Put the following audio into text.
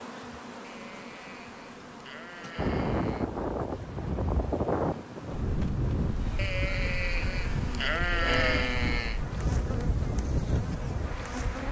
(no speech)